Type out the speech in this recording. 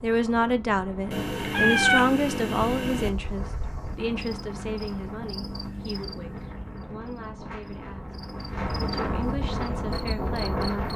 There was not a doubt of it. In the strongest of all of his interests, the interest of saving his money, he would wait. One last favored ask, which your English sense of fair play will not